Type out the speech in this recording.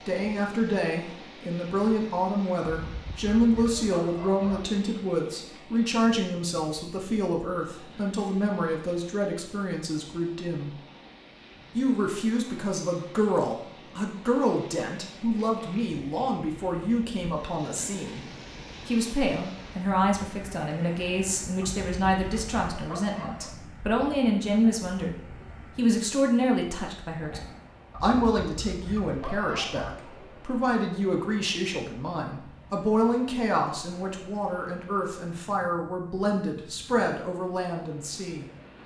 Day after day, in the brilliant autumn weather, Jim and Lucille would roam the tinted woods, recharging themselves with the feel of earth until the memory of those dread experiences grew dim. You refused because of a girl, Dent, who loved me long before you came upon the scene. She was pale, and her eyes were fixed on him in a gaze in which there was neither distrust nor resentment, but only an ingenuous wonder. He was extraordinarily touched by her. I'm willing to take you and Parrish back, provided you agree she shall be mine. A boiling chaos in which water and earth and fire were blended, spread over land and sea.